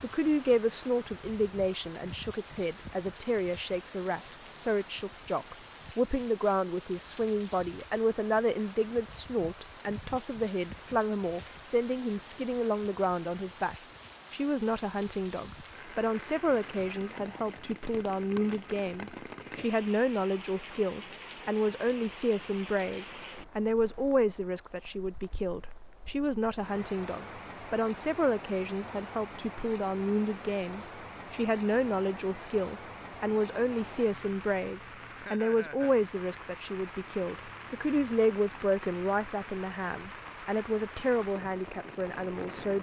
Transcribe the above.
The kudu gave a snort of indignation and shook its head as a terrier shakes a rat, so it shook Jock, whipping the ground with his swinging body, and with another indignant snort and toss of the head flung him off, sending him skidding along the ground on his back. She was not a hunting dog, but on several occasions had helped to pull down wounded game. She had no knowledge or skill, and was only fierce and brave, and there was always the risk that she would be killed. She was not a hunting dog, but on several occasions had helped to pull down wounded game. She had no knowledge or skill, and was only fierce and brave, and there was always the risk that she would be killed. The kudu's leg was broken right up in the ham, and it was a terrible handicap for an animal so